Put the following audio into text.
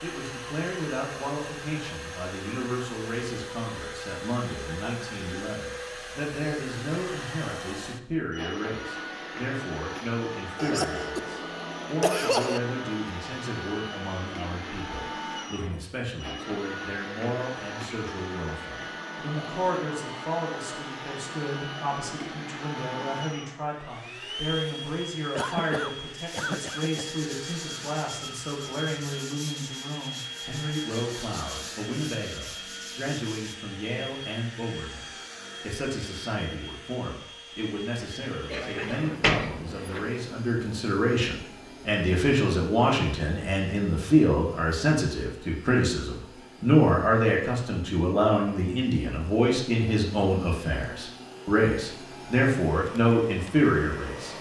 It was declared without qualification by the Universal Races Congress at London in 1911 that there is no inherently superior race, therefore no inferior race, or shall we ever do intensive work among our people, looking especially toward their moral and social welfare. In the corridors that followed the street there stood, opposite each window, a heavy tripod, bearing a brazier of fire that protected its rays through the tinted glass that so glaringly illumined the room. Henry Rowe Cloud, a Winnebago, graduated from Yale and Overton. If such a society were formed, it would necessarily take many problems of the race under consideration, and the officials at Washington and in the field are sensitive to criticism, nor are they accustomed to allowing the Indian a voice in his own affairs. Race, therefore no inferior race,